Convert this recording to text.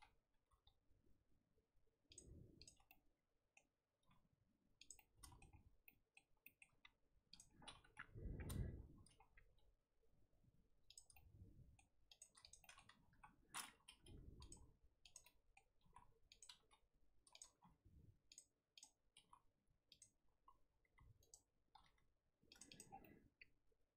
(no speech)